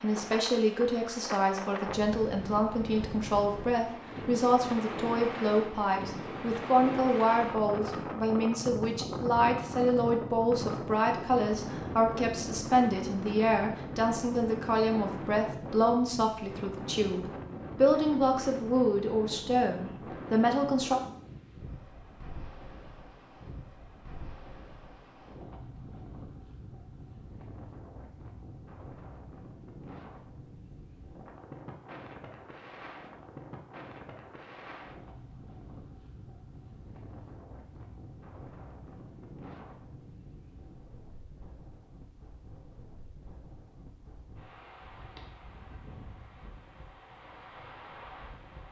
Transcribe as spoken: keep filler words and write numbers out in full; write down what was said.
and especially good exercise for the gentle and long-continued control of breath, results from the toy blowpipes with conical wire bowls by means of which light celluloid balls of bright colors are kept suspended in the air, dancing on the column of breath blown softly through the tube. Building blocks of wood or stone. The metal construction